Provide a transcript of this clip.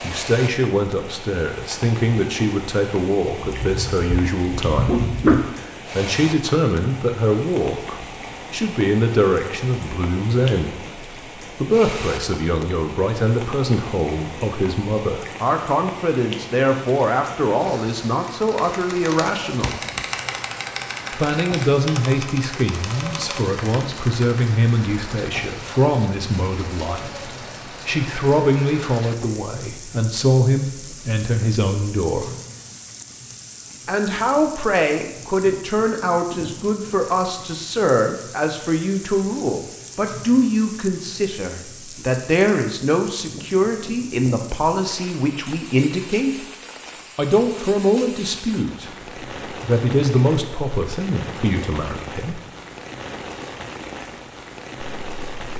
Eustacia went upstairs, thinking that she would take a walk at this her usual time, and she determined that her walk should be in the direction of Bloom's End, the birthplace of young Yeobright and the present home of his mother. Our confidence, therefore, after all, is not so utterly irrational. Planning a dozen hasty schemes for at once preserving him and Eustacia from this mode of life, she throbbingly followed the way, and saw him enter his own door. And how, pray, could it turn out as good for us to serve as for you to rule? But do you consider that there is no security in the policy which we indicate? I don't for a moment dispute that it is the most proper thing for you to marry him.